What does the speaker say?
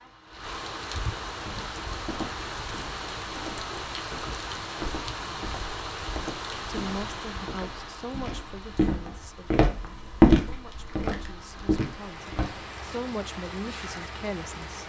The master had helped so much for the toilets of the people, so much patience was with him, so much magnificent carelessness.